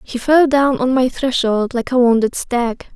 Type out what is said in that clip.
He fell down on my threshold like a wounded stag.